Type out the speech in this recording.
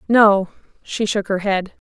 No, she shook her head.